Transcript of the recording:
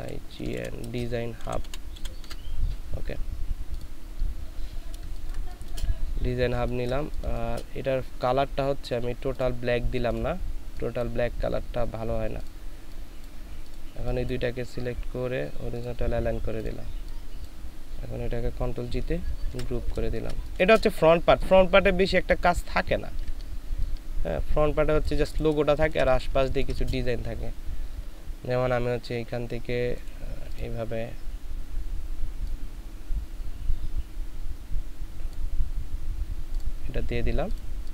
IGN Design Hub. ওকে, design hub নিলাম। আর এটার কালারটা হচ্ছে আমি টোটাল ব্ল্যাক দিলাম না, টোটাল ব্ল্যাক কালারটা ভালো হয় না। এখন এই দুইটাকে সিলেক্ট করে হরিজন্টাল অ্যালাইন করে দিলাম। এখন এটাকে কন্ট্রোল জিতে গ্রুপ করে দিলাম। এটা হচ্ছে ফ্রন্ট পার্ট। ফ্রন্ট পার্টে বেশি একটা কাজ থাকে না, হ্যাঁ। ফ্রন্ট পার্টে হচ্ছে জাস্ট লোগোটা থাকে আর আশপাশ দিয়ে কিছু ডিজাইন থাকে। যেমন আমি হচ্ছে এইখান থেকে এইভাবে এটা দিয়ে দিলাম।